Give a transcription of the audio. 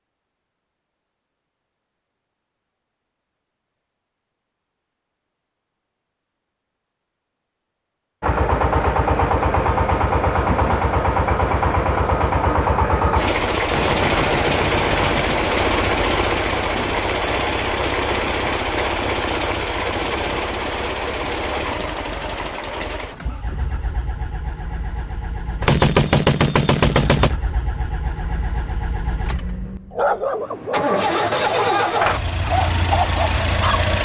(no speech)